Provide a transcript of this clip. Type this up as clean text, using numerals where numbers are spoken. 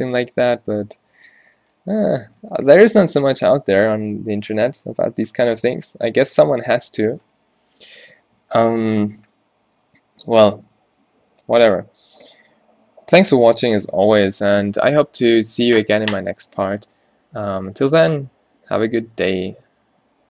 anything like that, but there is not so much out there on the internet about these kind of things. I guess someone has to. Well, whatever. Thanks for watching as always, and I hope to see you again in my next part. Until then, have a good day.